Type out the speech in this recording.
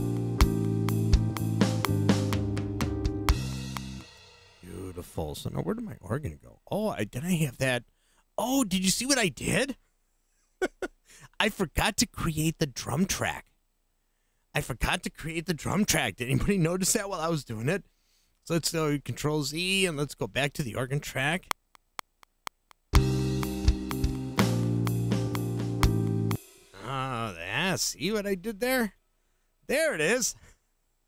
Beautiful. So now where did my organ go? Oh, did I have that? Oh, did you see what I did? I forgot to create the drum track. Did anybody notice that while I was doing it? So let's go Control Z and let's go back to the organ track. Oh, yeah, see what I did there? There it is.